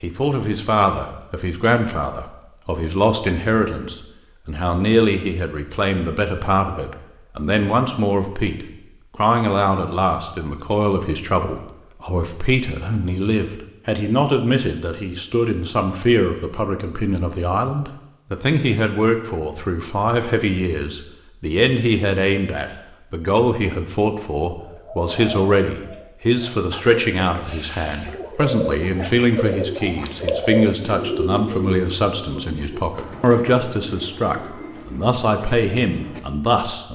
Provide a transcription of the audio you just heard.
He thought of his father, of his grandfather, of his lost inheritance, and how nearly he had reclaimed the better part of it, and then once more of Pete, crying aloud at last in the coil of his trouble, "Oh, if Pete had only lived!" Had he not admitted that he stood in some fear of the public opinion of the island? The thing he had worked for through 5 heavy years, the end he had aimed at, the goal he had fought for, was his already, his for the stretching out of his hand. Presently, in feeling for his keys, his fingers touched an unfamiliar substance in his pocket. The hour of justice has struck, and thus I pay him, and thus